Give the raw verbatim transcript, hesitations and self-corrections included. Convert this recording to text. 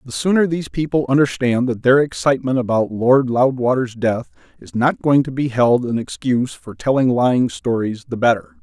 The sooner these people understand that their excitement about Lord Loudwater's death is not going to be held an excuse for telling lying stories, the better.